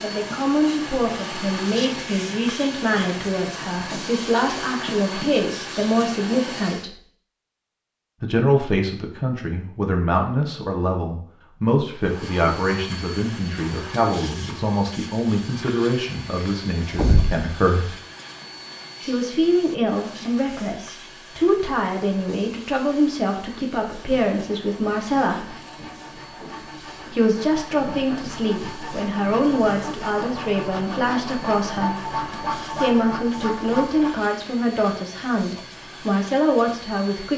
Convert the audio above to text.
The communist work of him made his recent manner towards her, this last action of his, the more significant. The general face of the country, whether mountainous or level, most fit for the operations of infantry or cavalry, is almost the only consideration of this nature that can occur. He was feeling ill and reckless, too tired anyway to trouble himself to keep up appearances with Marcella. He was just dropping to sleep when her own words to Aldous Raeburn flashed across her. Emma, who took notes and cards from her daughter's hand. Marcella watched her with quick